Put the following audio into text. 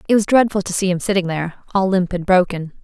It was dreadful to see him sitting there, all limp and broken,